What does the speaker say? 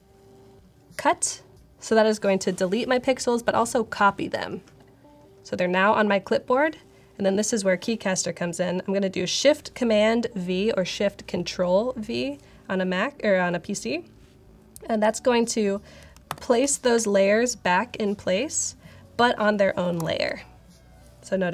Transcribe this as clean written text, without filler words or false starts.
Cut. So that is going to delete my pixels, but also copy them. So they're now on my clipboard. And then this is where KeyCaster comes in. I'm going to do Shift-Command-V or Shift-Control-V on a Mac or on a PC. And that's going to place those layers back in place, but on their own layer. So notice